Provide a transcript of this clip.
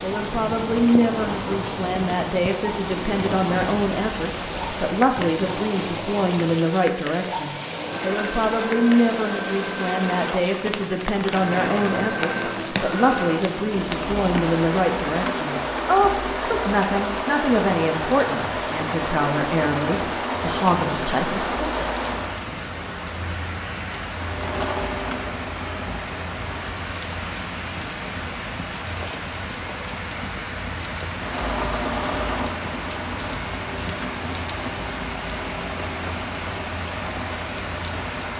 They would probably never have reached land that day if this had depended on their own effort, but luckily the breeze was blowing them in the right direction. They would probably never have reached land that day if this had depended on their own effort, but luckily the breeze was blowing them in the right direction. "Oh, nothing of any importance," answered Prowler airily. The Hawkins type was simple.